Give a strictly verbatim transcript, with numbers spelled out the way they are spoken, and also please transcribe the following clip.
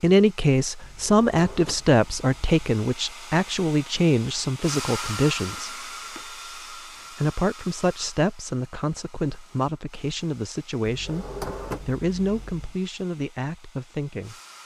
In any case, some active steps are taken which actually change some physical conditions. And apart from such steps and the consequent modification of the situation, there is no completion of the act of thinking.